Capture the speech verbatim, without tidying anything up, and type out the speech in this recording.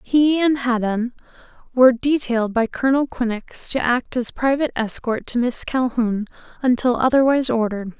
He and Haddon were detailed by Colonel Quinnox to act as private escort to Miss Calhoun until otherwise ordered.